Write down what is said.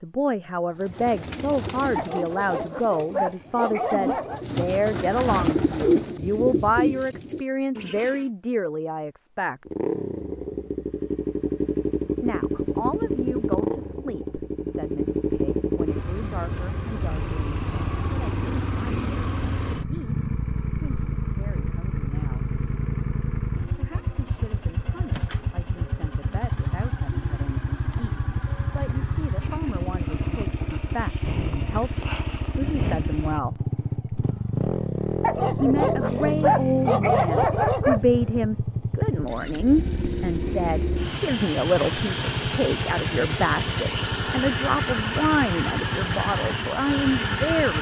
The boy, however, begged so hard to be allowed to go that his father said, "There, get along with you. You will buy your experience very dearly, I expect. Now, all of you go to sleep," said Mrs. Pig when it grew darker and darker. So he fed them well. He met a gray old man who bade him good morning and said, "Give me a little piece of cake out of your basket and a drop of wine out of your bottle, for I am very